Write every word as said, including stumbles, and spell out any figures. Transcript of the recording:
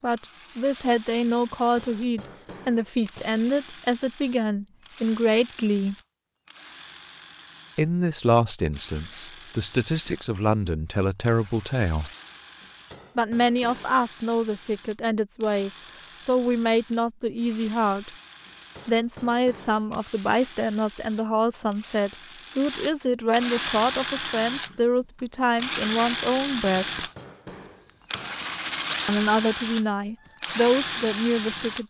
But this had they no call to heed, and the feast ended as it began, in great glee. In this last instance, the statistics of London tell a terrible tale. But many of us know the thicket and its ways, so we made not the easy heart. Then smiled some of the bystanders, and the wholesome said, "Good is it when the thought of a friend stirreth betimes in one's own breast." And another to deny, those that near the thicket